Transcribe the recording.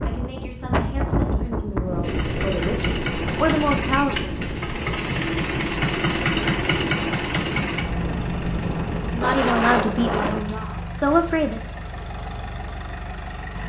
I can make yourself the handsomest prince in the world, or the richest, or the most powerful. I'm not even allowed to beat my own dog. So afraid that